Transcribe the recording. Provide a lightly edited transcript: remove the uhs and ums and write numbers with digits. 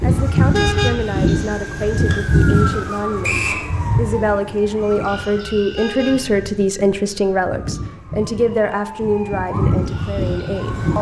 As the Countess Gemini was not acquainted with the ancient monuments, Isabelle occasionally offered to introduce her to these interesting relics and to give their afternoon drive an antiquarian aid.